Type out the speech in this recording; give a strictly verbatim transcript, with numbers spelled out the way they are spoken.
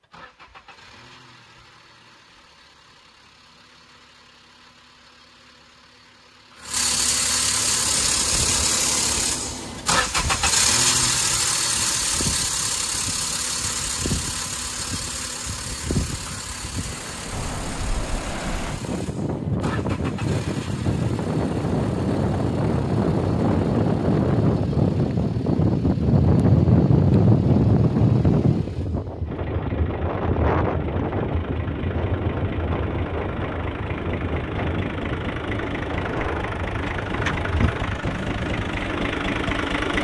(no speech)